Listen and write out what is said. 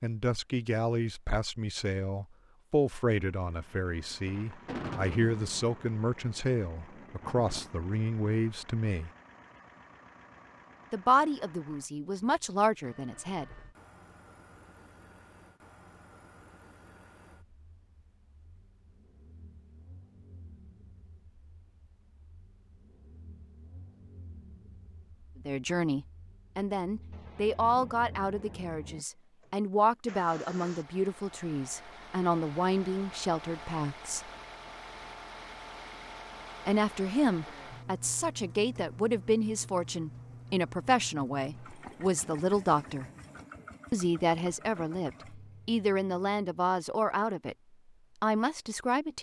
and dusky galleys past me sail, full freighted on a fairy sea. I hear the silken merchants hail across the ringing waves to me. The body of the Woozy was much larger than its head. Their journey, and then they all got out of the carriages and walked about among the beautiful trees and on the winding, sheltered paths. And after him, at such a gait that would have been his fortune, in a professional way, was the little doctor. Woozy that has ever lived, either in the land of Oz or out of it. I must describe it to you.